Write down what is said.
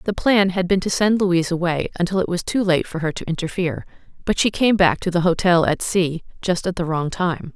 The plan had been to send Louise away until it was too late for her to interfere, but she came back to the hotel at sea just at the wrong time.